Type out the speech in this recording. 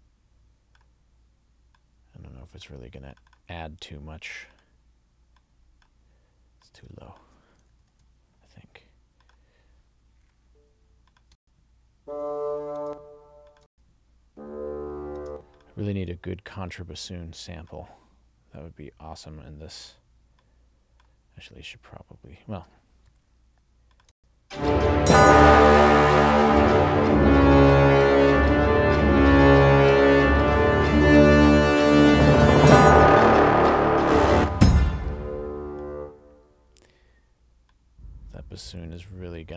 I don't know if it's really going to add too much. It's too low, I think. I really need a good contrabassoon sample. That would be awesome in this. Actually, I should probably, well. That bassoon is really gonna